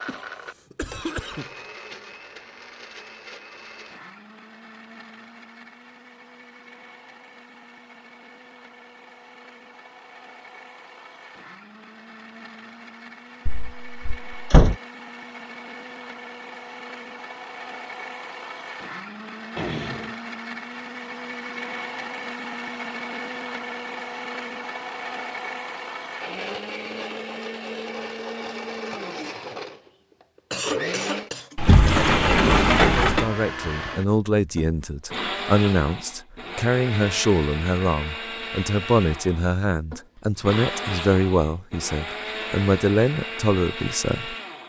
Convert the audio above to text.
Directly, an old lady entered, unannounced, carrying her shawl on her arm, and her bonnet in her hand. "Antoinette is very well," he said, "and Madeleine tolerably so.